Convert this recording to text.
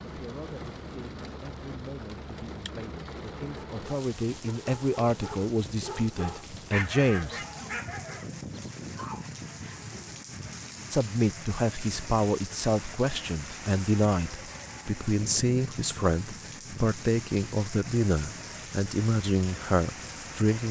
Every moment to be invaded. The king's authority in every article was disputed, and James submit to have his power itself questioned and denied. Between seeing his friend partaking of the dinner and imagining her drinking